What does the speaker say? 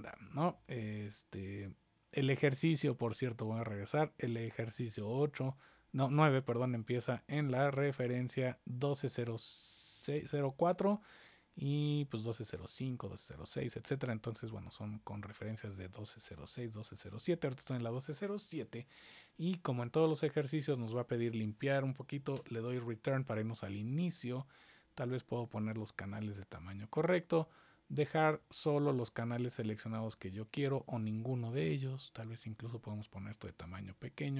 ¿no? El ejercicio, por cierto, voy a regresar. El ejercicio 9, empieza en la referencia 12.04 y pues 12.05, 12.06, etcétera. Entonces, bueno, son con referencias de 12.06, 12.07. Ahorita estoy en la 12.07 y como en todos los ejercicios nos va a pedir limpiar un poquito, le doy return para irnos al inicio. Tal vez puedo poner los canales de tamaño correcto, dejar solo los canales seleccionados que yo quiero o ninguno de ellos. Tal vez incluso podemos poner esto de tamaño pequeño.